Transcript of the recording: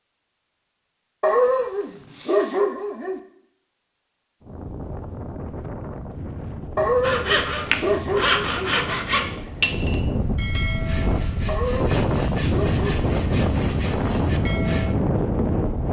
(no speech)